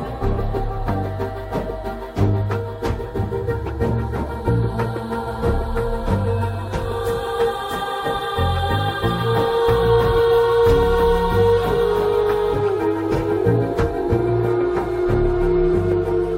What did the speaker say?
(no speech)